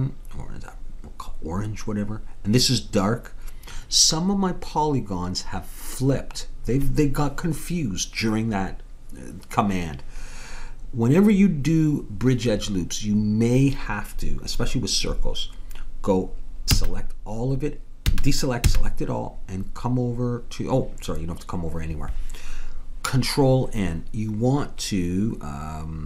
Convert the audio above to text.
orange, whatever, and this is dark. Some of my polygons have flipped. They got confused during that command. Whenever you do bridge edge loops, you may have to, especially with circles, go select all of it, deselect, select it all, and come over to, oh, sorry, you don't have to come over anywhere. Control N. You want to